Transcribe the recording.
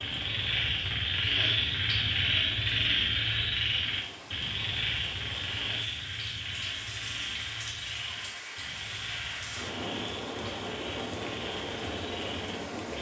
(no speech)